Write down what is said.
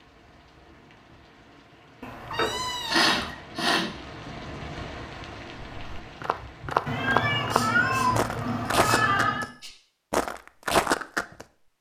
(no speech)